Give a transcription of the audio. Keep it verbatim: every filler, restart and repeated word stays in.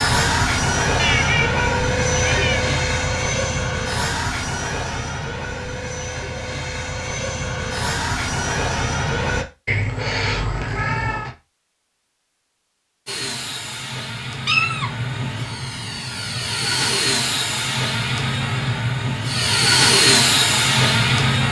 (no speech)